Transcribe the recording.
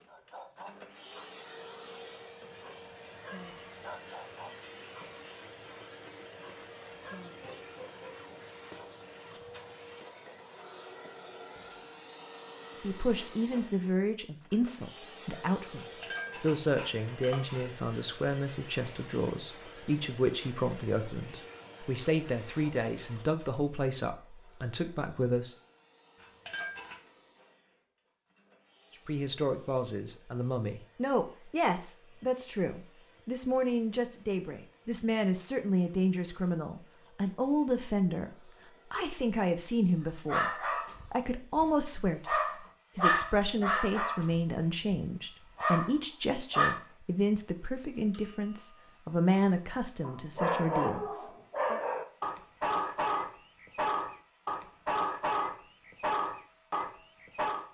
He pushed even to the verge of insult and outrage. Still searching, the engineer found a square metal chest of drawers, each of which he promptly opened. We stayed there 3 days and dug the whole place up, and took back with us prehistoric vases and the mummy. No, yes, that's true. This morning, just at daybreak, this man is certainly a dangerous criminal, an old offender. I think I have seen him before. I could almost swear to it. His expression of face remained unchanged, and each gesture evinced the perfect indifference of a man accustomed to such ordeals.